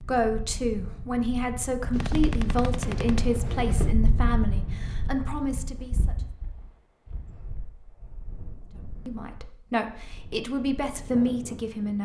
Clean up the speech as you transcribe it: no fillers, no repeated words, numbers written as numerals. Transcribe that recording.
Go, too, when he had so completely vaulted into his place in the family and promised to be such... You might. No, it would be better for me to give him a note.